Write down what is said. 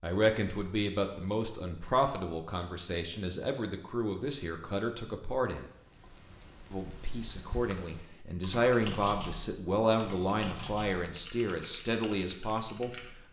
I reckon 'twould be about the most unprofitable conversation as ever the crew of this here cutter took a part in. The piece accordingly, and desiring Bob to sit well out of the line of fire and steer as steadily as possible,